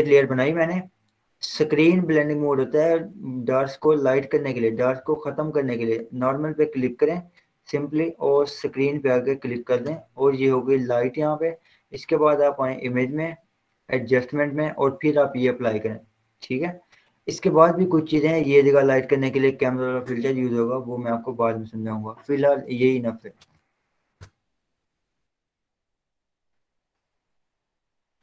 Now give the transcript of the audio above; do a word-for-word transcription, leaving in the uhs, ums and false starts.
Layer बनाई मैंने। Screen blending mode होता है डार्क्स को लाइट करने के लिए, डार्क को ख़त्म करने के लिए। नॉर्मल पे क्लिक करें सिंपली और स्क्रीन पे आके क्लिक कर दें और ये हो गई लाइट यहाँ पे। इसके बाद आप आए इमेज में, एडजस्टमेंट में और फिर आप ये अप्लाई करें, ठीक है। इसके बाद भी कुछ चीज़ें हैं, ये जगह लाइट करने के लिए कैमरा वाला फिल्टर यूज़ होगा, वो मैं आपको बाद में समझाऊंगा। फिलहाल यही इनफ है।